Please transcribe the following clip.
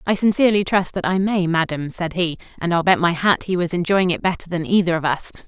"I sincerely trust that I may, madam," said he, and I'll bet my hat he was enjoying it better than either of us.